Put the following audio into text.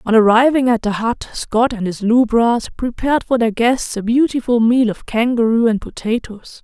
On arriving at the hut, Scott and his lubras prepared for their guests a beautiful meal of kangaroo and potatoes.